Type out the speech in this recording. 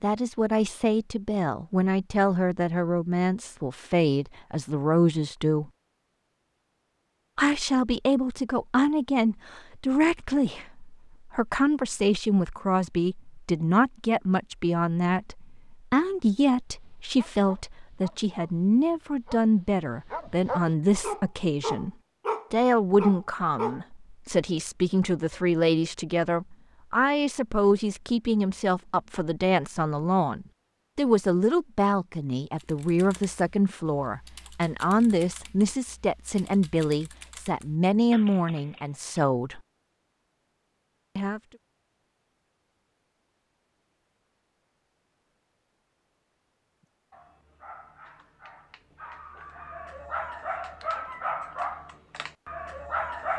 That is what I say to Belle when I tell her that her romance will fade as the roses do. I shall be able to go on again directly. Her conversation with Crosby did not get much beyond that, and yet she felt that she had never done better than on this occasion. Dale wouldn't come, said he, speaking to the three ladies together. I suppose he's keeping himself up for the dance on the lawn. There was a little balcony at the rear of the second floor, and on this Mrs. Stetson and Billy sat many a morning and sewed.